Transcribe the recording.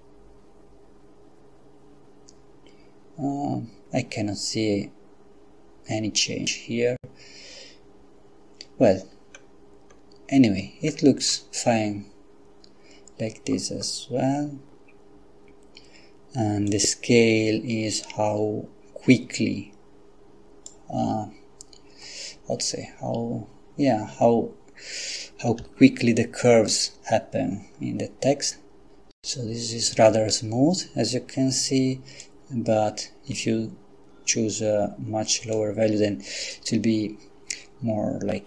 I cannot see any change here. Well, anyway, it looks fine like this as well, and the scale is how quickly how quickly the curves happen in the text. So this is rather smooth, as you can see, but if you choose a much lower value, then it will be more like